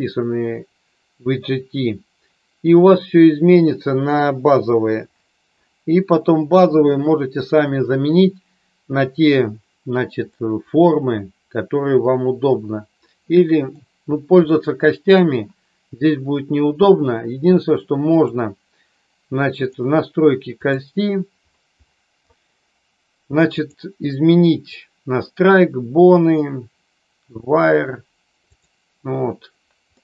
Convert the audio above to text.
описанные в widget. И у вас все изменится на базовые. И потом базовые можете сами заменить на те, значит, формы, которые вам удобно. Или пользоваться костями здесь будет неудобно. Единственное, что можно, значит, в настройки кости, значит, изменить на страйк, боны, wire. Вот.